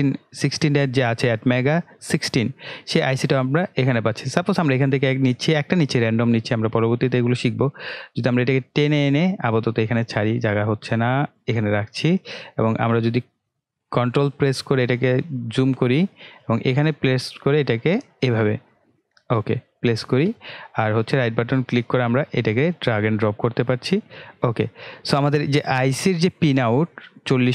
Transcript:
16 যে আছে at mega 16 সেই আইসিটা আমরা এখানে পাচ্ছি। সাপোজ আমরা এখান থেকে একটা নিচ্ছি র্যান্ডম নিচ্ছি, আমরা পরবর্তীতে এগুলো শিখবো। যদি আমরা এটাকে টেনে এনে আপাতত এখানে ছাড়ি, জায়গা হচ্ছে না, এখানে রাখছি এবং আমরা যদি কন্ট্রোল প্রেস করে এটাকে জুম করি এবং এখানে প্লেস করে এটাকে এভাবে ওকে প্লেস করি, আর হচ্ছে রাইট বাটন ক্লিক করে আমরা এটাকে ড্র্যাগ এন্ড ড্রপ করতে পারছি। ওকে, সো আমাদের যে আইসির যে পিন আউট 40